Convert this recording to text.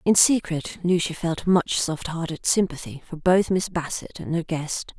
In secret, Lucia felt much soft-hearted sympathy for both Miss Bassett and her guest.